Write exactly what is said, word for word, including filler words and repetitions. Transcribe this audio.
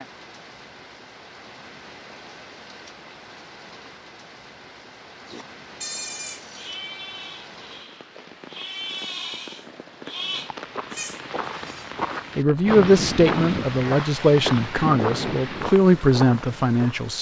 A review of this statement of the legislation of Congress will clearly present the financial